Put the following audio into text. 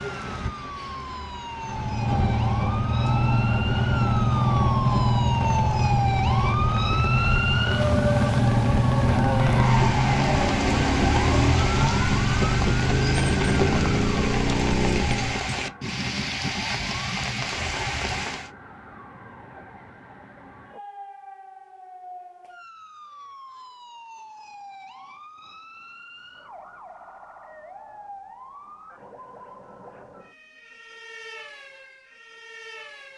(no speech)